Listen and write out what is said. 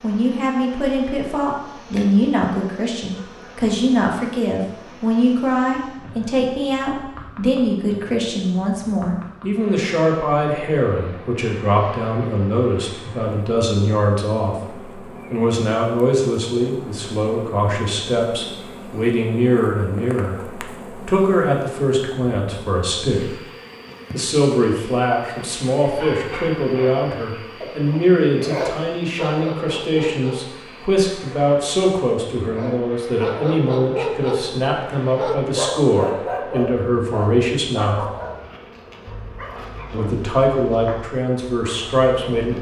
When you have me put in pitfall, then you're not a good Christian, because you not forgive. When you cry and take me out, then you good Christian once more. Even the sharp-eyed heron, which had dropped down unnoticed about a dozen yards off, and was now noiselessly, with slow, cautious steps, wading nearer and nearer, took her at the first glance for a stick. The silvery flash of small fish twinkled around her, and myriads of tiny shining crustaceans whisked about so close to her nose that at any moment she could have snapped them up by the score into her voracious mouth. With the tiger-like transverse stripes made